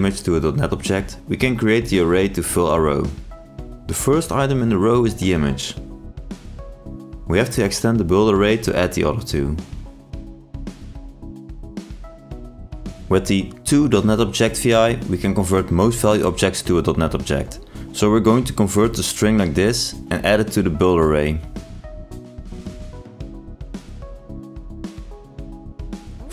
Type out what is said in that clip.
image to a .NET object, we can create the array to fill our row. The first item in the row is the image. We have to extend the build array to add the other two. With the to.NET object VI, we can convert most value objects to a .NET object. So we're going to convert the string like this and add it to the build array.